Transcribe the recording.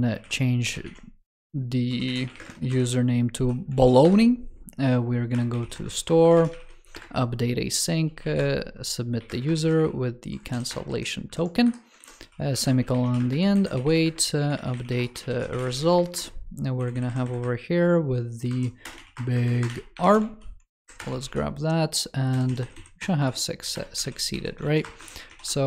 change the username to Baloney. We're gonna go to store, update async, submit the user with the cancellation token, semicolon on the end, await, update result. Now we're gonna have over here with the big R. Let's grab that, and we should have succeeded, right? So